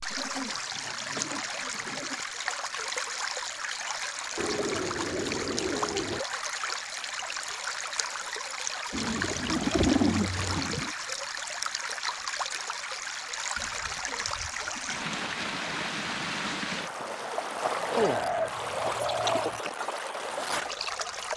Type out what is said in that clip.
(no speech)